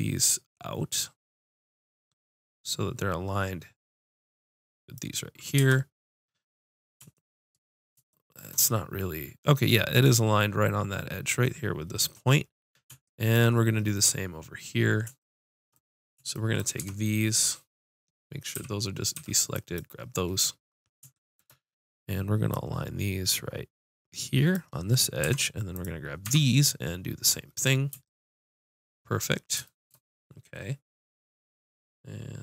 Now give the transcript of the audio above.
these out so that they're aligned with these right here. It's not really, okay, yeah, it is aligned right on that edge right here with this point. And we're going to do the same over here. So we're going to take these, make sure those are just deselected, grab those. And we're going to align these right here on this edge. And then we're going to grab these and do the same thing. Perfect. Okay. And